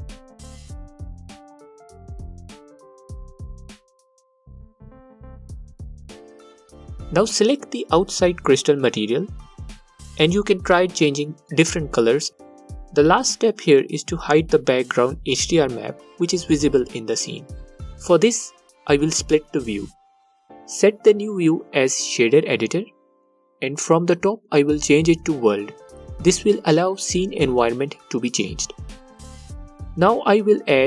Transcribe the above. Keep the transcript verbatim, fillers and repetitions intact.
Now select the outside crystal material and you can try changing different colors. The last step here is to hide the background H D R map which is visible in the scene. For this, I will split the view. Set the new view as shader editor and from the top I will change it to world. This will allow scene environment to be changed. Now I will add